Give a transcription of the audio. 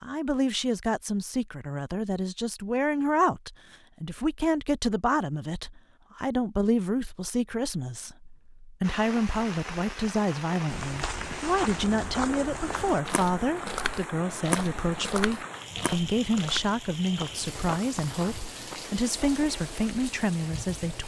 I believe she has got some secret or other that is just wearing her out, and if we can't get to the bottom of it, I don't believe Ruth will see Christmas." And Hiram Powlett wiped his eyes violently. "Why did you not tell me of it before, Father?" the girl said reproachfully, and gave him a shock of mingled surprise and hope, and his fingers were faintly tremulous as they